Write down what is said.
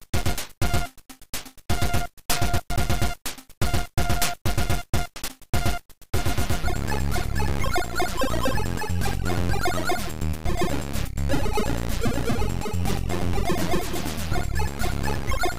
(no speech)